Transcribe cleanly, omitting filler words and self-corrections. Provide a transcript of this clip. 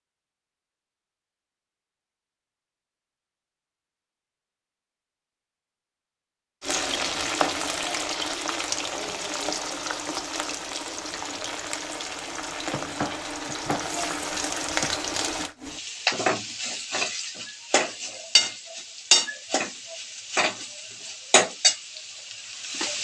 (no speech)